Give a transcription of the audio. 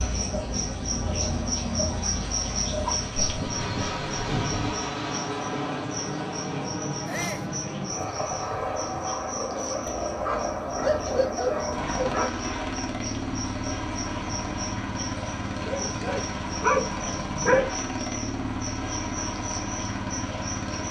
(no speech)